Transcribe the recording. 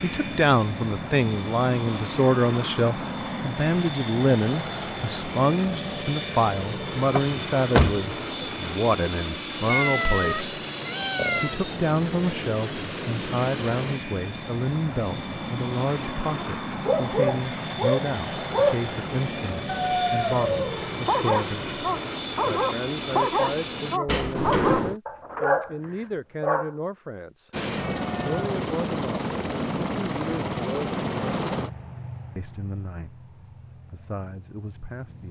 He took down from the things lying in disorder on the shelf a bandage of linen, a sponge, and a file, muttering savagely, "What an infernal place!" He took down from a shelf and tied round his waist a linen belt with a large pocket containing, no doubt, a case of instruments and bottles of storage. My friends, I replied, signaling them together. Well, in neither Canada nor France. Faced in the night. Besides, it was past the